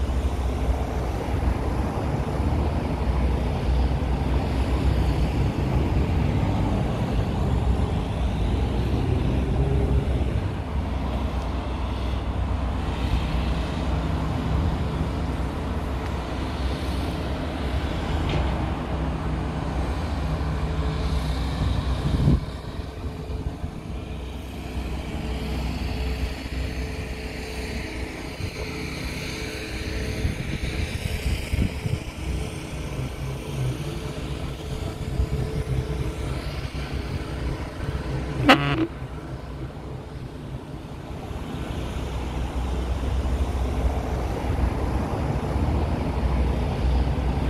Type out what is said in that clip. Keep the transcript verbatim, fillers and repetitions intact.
(no speech)